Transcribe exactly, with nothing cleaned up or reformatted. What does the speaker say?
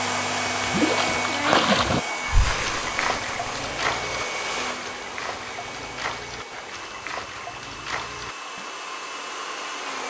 (no speech)